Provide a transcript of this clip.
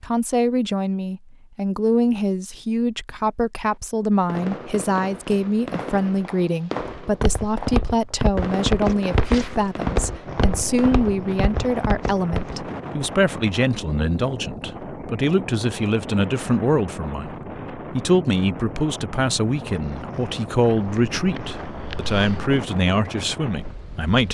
Conseil rejoined me, and gluing his huge copper capsule to mine, his eyes gave me a friendly greeting. But this lofty plateau measured only a few fathoms, and soon we re-entered our element. He was perfectly gentle and indulgent, but he looked as if he lived in a different world from mine. He told me he proposed to pass a week in what he called retreat, that I improved in the art of swimming. I might